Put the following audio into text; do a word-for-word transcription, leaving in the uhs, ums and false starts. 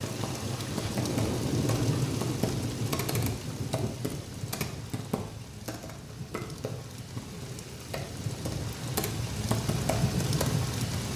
(no speech)